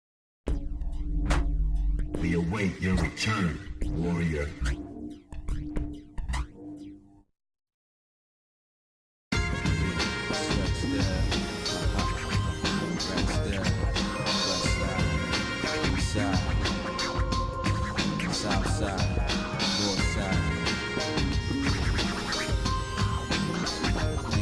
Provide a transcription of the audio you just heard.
We await your return, warrior.